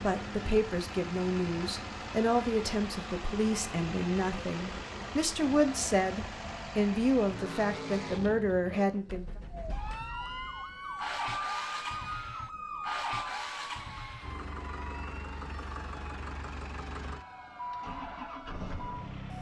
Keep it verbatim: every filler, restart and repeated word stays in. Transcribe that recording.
But the papers give no news, and all the attempts of the police end in nothing. Mister Woods said, in view of the fact that the murderer hadn't been